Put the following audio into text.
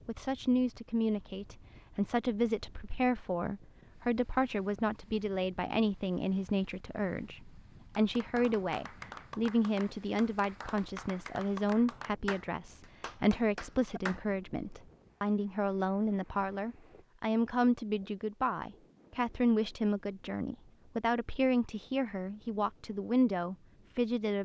With such news to communicate, and such a visit to prepare for, her departure was not to be delayed by anything in his nature to urge, and she hurried away, leaving him to the undivided consciousness of his own happy address, and her explicit encouragement. Finding her alone in the parlour, "I am come to bid you good-bye." Catherine wished him a good journey. Without appearing to hear her, he walked to the window, fidgeted